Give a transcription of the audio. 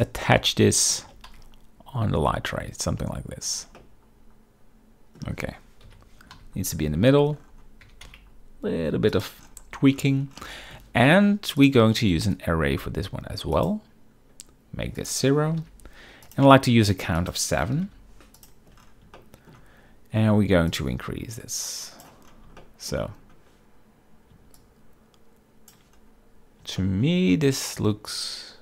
attach this on the light tray, something like this. Okay, needs to be in the middle, a little bit of tweaking, and we're going to use an array for this one as well. Make this 0, and I like to use a count of 7, and we're going to increase this. So to me this looks